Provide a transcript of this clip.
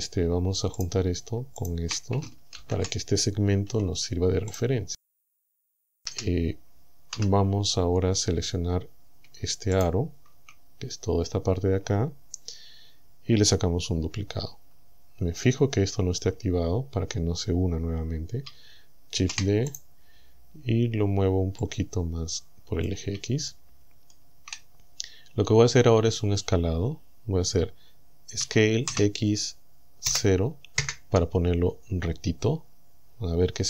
Vamos a juntar esto con esto para que este segmento nos sirva de referencia. Vamos ahora a seleccionar este aro, que es toda esta parte de acá, y le sacamos un duplicado. Me fijo que esto no esté activado para que no se una nuevamente. Shift D y lo muevo un poquito más por el eje X. Lo que voy a hacer ahora es un escalado. Voy a hacer Scale X 0 para ponerlo rectito. A ver qué